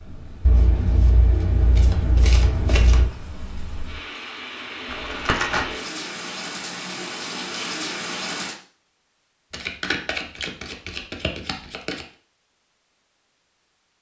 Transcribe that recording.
(no speech)